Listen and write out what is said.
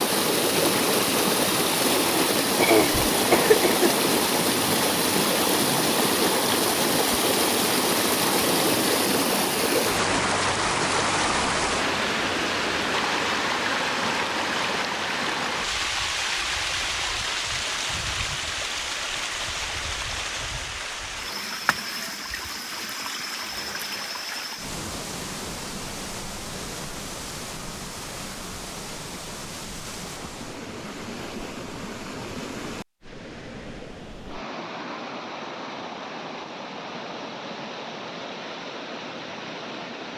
(no speech)